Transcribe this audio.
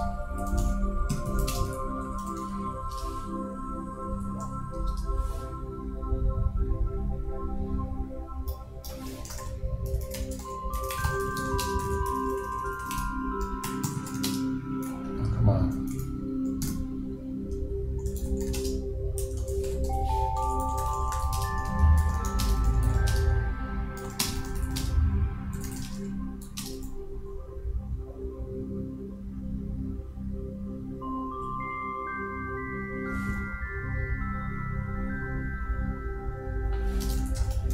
Come on.